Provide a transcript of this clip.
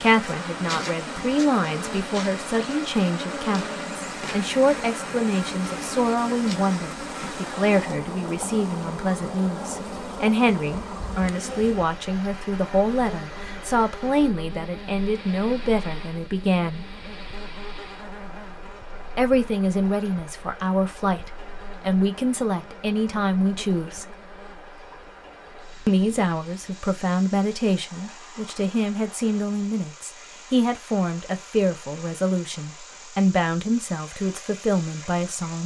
Catherine had not read 3 lines before her sudden change of countenance, and short exclamations of sorrowing wonder declared her to be receiving unpleasant news. And Henry, earnestly watching her through the whole letter, saw plainly that it ended no better than it began. Everything is in readiness for our flight, and we can select any time we choose. In these hours of profound meditation, which to him had seemed only minutes, he had formed a fearful resolution, and bound himself to its fulfillment by a solemn